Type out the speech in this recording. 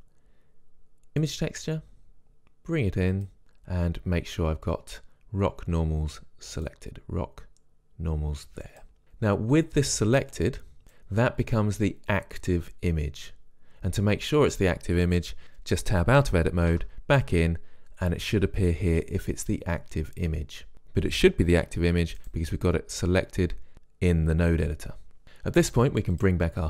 Image texture, bring it in and make sure I've got rock normals selected, rock normals there. Now with this selected, that becomes the active image. And to make sure it's the active image, just tab out of edit mode, back in, and it should appear here if it's the active image. But it should be the active image because we've got it selected in the node editor. At this point we can bring back our